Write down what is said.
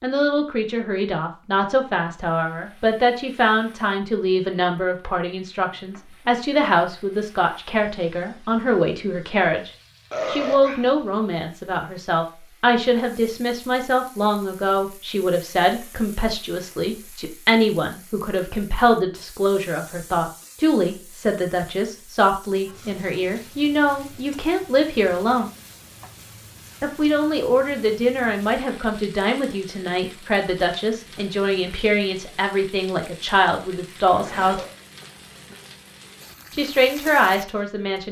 and the little creature hurried off, not so fast, however, but that she found time to leave a number of parting instructions as to the house with the Scotch caretaker on her way to her carriage. She wove no romance about herself. "I should have dismissed myself long ago," she would have said, tempestuously, to anyone who could have compelled the disclosure of her thoughts. "Julie," said the Duchess, softly in her ear, "you know, you can't live here alone." "If we'd only ordered the dinner, I might have come to dine with you tonight," cried the Duchess, enjoying and peering into everything like a child with its doll's house. She straightened her eyes towards the mansion